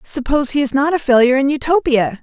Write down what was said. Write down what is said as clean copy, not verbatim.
Suppose he is not a failure in Utopia.